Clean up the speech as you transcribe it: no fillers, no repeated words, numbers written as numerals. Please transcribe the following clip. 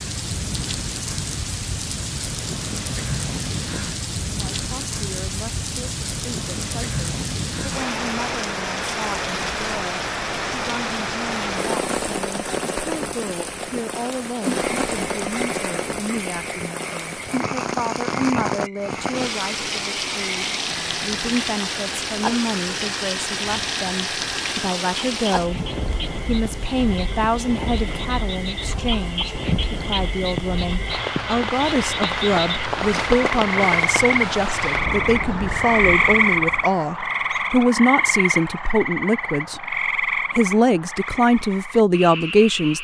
While Costier left Fifth Street with pleasure, but when her mother-in-law saw in the door, she got him hanging back, saying, "Poor girl, here all alone, nothing to amuse her, and me acting like her." Her father and mother lived to a ripe old age, reaping benefits from the money that Grace had left them. "If I let her go, you must pay me 1,000 head of cattle in exchange," replied the old woman. "Our goddess of grub was built on lines so majestic that they could be followed only with awe, who was not seasoned to potent liquids. His legs declined to fulfill the obligations